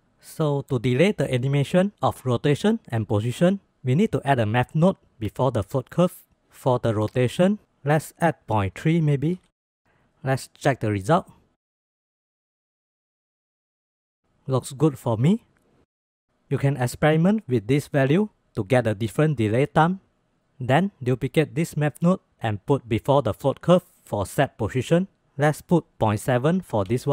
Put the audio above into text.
So to delay the animation of rotation and position, we need to add a math node before the float curve. For the rotation, let's add 0.3 maybe. Let's check the result. Looks good for me. You can experiment with this value to get a different delay time. Then duplicate this math node and put before the float curve for set position. Let's put 0.7 for this one.